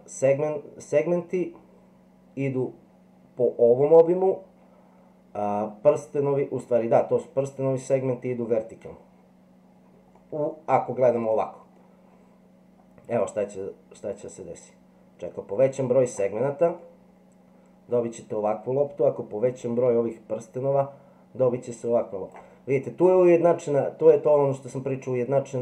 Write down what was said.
segmenti idu po ovom obimu, prstenovi, u stvari da, to su prstenovi segmenti idu vertikalno. Ako gledamo ovako. Evo šta će se desiti. Ako povećam broj segmenata, dobit ćete ovakvu loptu, ako povećam broj ovih prstenova, dobit će se ovakva lopta. Vidite, tu je ujednačena, tu je to ono što sam pričao, ujednačena